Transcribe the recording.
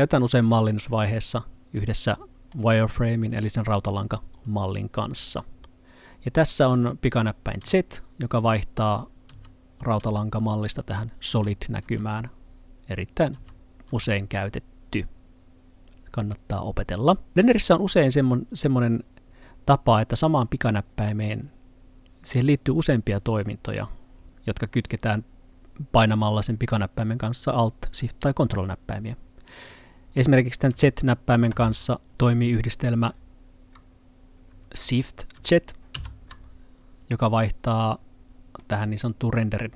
Käytän usein mallinnusvaiheessa yhdessä wireframein eli sen rautalankamallin kanssa. Ja tässä on pikanäppäin Z, joka vaihtaa rautalankamallista tähän solid-näkymään. Erittäin usein käytetty. Kannattaa opetella. Blenderissä on usein semmoinen tapa, että samaan pikanäppäimeen siihen liittyy useampia toimintoja, jotka kytketään painamalla sen pikanäppäimen kanssa Alt, Shift tai Control-näppäimiä. Esimerkiksi tämän Z-näppäimen kanssa toimii yhdistelmä Shift Z, joka vaihtaa tähän niin sanottuun renderin